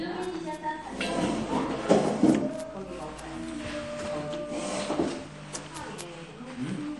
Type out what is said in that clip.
(no speech)